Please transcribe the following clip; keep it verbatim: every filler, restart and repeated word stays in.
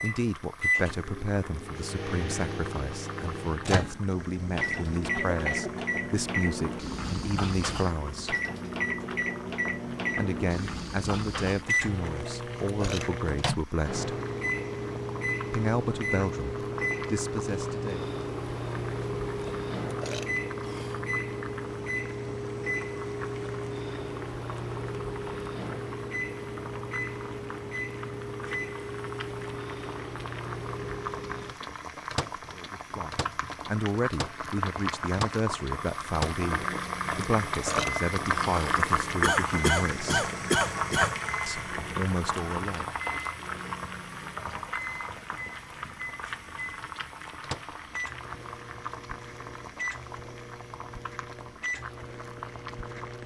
Indeed, what could better prepare them for the supreme sacrifice, and for a death nobly met in these prayers, this music, and even these flowers. And again, as on the day of the funerals, all the little graves were blessed. King Albert of Belgium, dispossessed today. And already we have reached the anniversary of that foul deed, the blackest that has ever defiled the history of the human race. It's almost all alike.